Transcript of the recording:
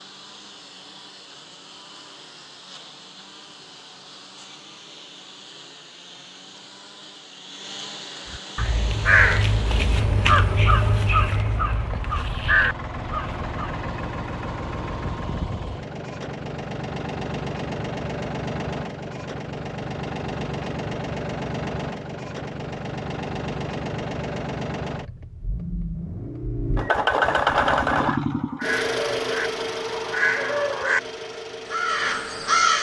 (no speech)